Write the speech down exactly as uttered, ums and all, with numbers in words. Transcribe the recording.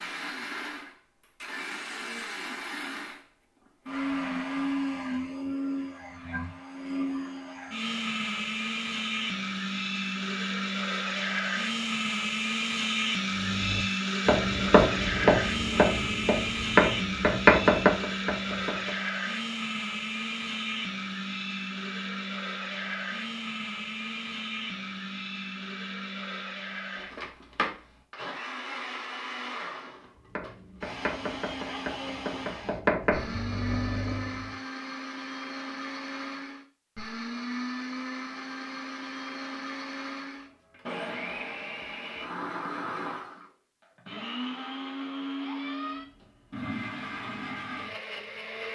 (no speech)